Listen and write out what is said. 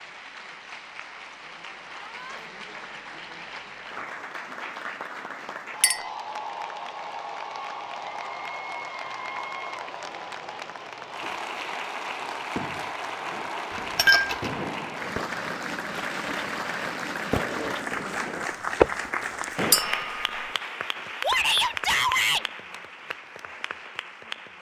(no speech)